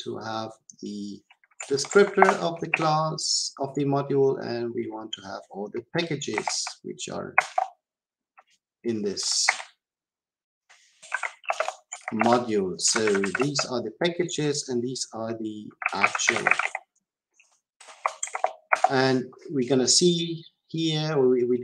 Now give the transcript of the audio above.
to have the descriptor of the class of the module, and we want to have all the packages which are in this module. So these are the packages and these are the actual. And we're going to see here, we're